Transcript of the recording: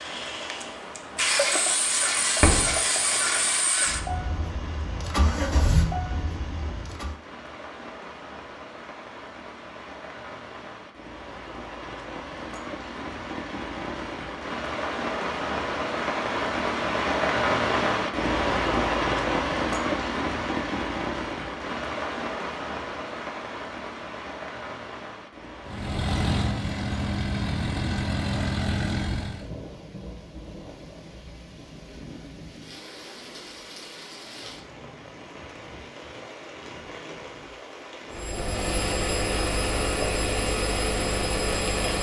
(no speech)